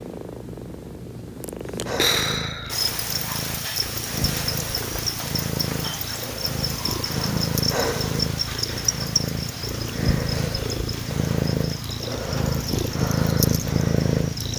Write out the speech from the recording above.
(no speech)